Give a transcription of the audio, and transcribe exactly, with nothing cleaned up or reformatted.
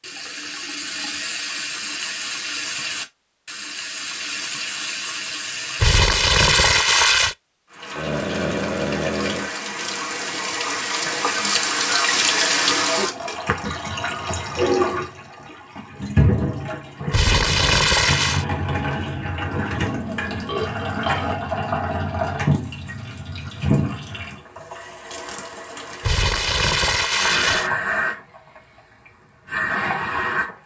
(no speech)